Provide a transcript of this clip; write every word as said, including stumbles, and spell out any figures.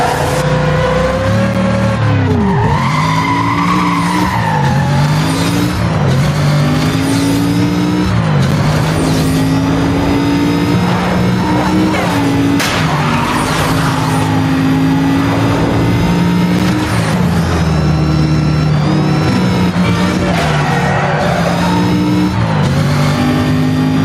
(no speech)